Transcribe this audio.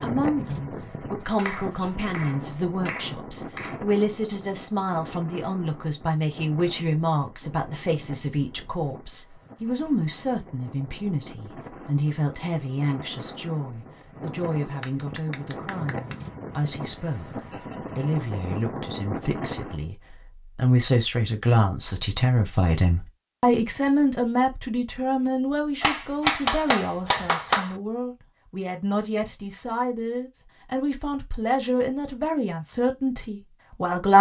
Among them were comical companions of the workshops, who elicited a smile from the onlookers by making witty remarks about the faces of each corpse. He was almost certain of impunity, and he felt heavy, anxious joy, the joy of having got over the crime. As he spoke, Olivier looked at him fixedly, and with so straight a glance that he terrified him. I examined a map to determine where we should go to bury ourselves from the world. We had not yet decided, and we found pleasure in that very uncertainty. While